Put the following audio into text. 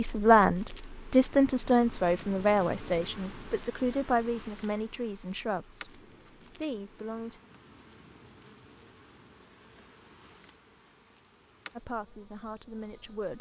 piece of land, distant a stone's throw from the railway station, but secluded by reason of many trees and shrubs. These belonged to a path through the heart of the miniature wood,